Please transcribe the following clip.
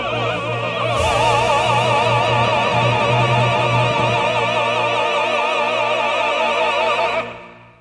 (no speech)